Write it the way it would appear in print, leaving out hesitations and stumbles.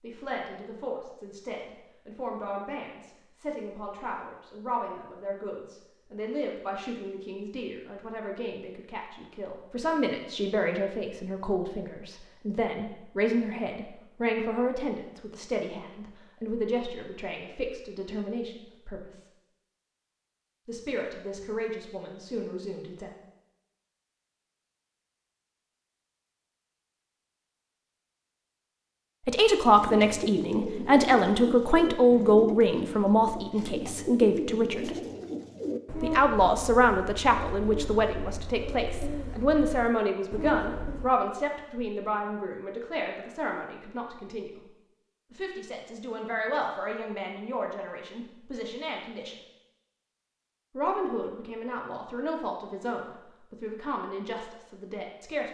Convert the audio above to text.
They fled into the forests instead, and formed armed bands, setting upon travelers and robbing them of their goods, and they lived by shooting the king's deer and whatever game they could catch and kill. For some minutes she buried her face in her cold fingers, and then, raising her head, rang for her attendants with a steady hand, and with a gesture betraying a fixed determination of purpose. The spirit of this courageous woman soon resumed its effort. At 8 o'clock the next evening, Aunt Ellen took her quaint old gold ring from a moth-eaten case and gave it to Richard. The outlaws surrounded the chapel in which the wedding was to take place, and when the ceremony was begun, Robin stepped between the bride and groom and declared that the ceremony could not continue. 50 cents is doing very well for a young man in your generation, position and condition. Robin Hood became an outlaw through no fault of his own, but through the common injustice of the day. Scarce